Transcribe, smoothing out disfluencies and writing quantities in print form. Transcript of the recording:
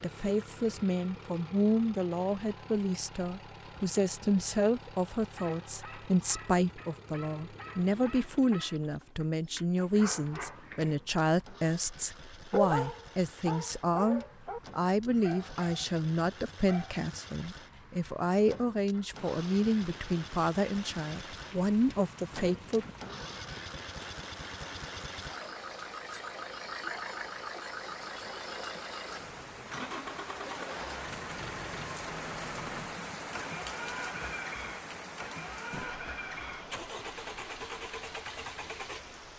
the faithless man from whom the law had released her possessed himself of her thoughts in spite of the law. Never be foolish enough to mention your reasons when a child asks why. As things are, I believe I shall not offend Catherine if I arrange for a meeting between father and child. One of the faithful